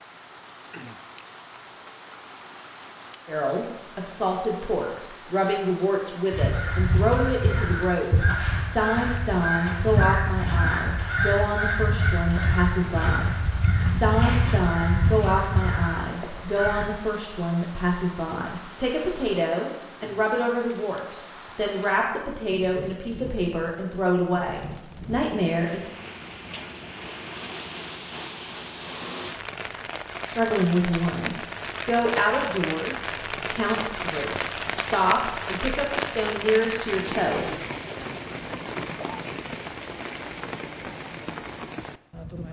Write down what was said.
barrel of salted pork, rubbing the warts with it and throwing it into the road. Stein, Stein, go out my eye, go on the first one that passes by. Stein, Stein, go out my eye, go on the first one that passes by. Take a potato and rub it over the wart. Then wrap the potato in a piece of paper and throw it away. Nightmare is struggling with one. Go out of doors, count 3. Stop and pick up the stone nearest to your toe.